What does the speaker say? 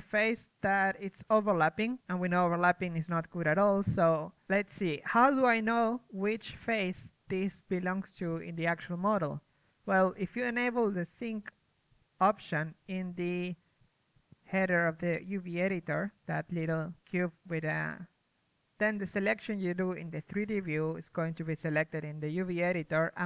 face that it's overlapping, and we know overlapping is not good at all. So let's see, how do I know which face this belongs to in the actual model? Well, if you enable the sync option in the header of the UV editor, that little cube with then the selection you do in the 3D view is going to be selected in the UV editor,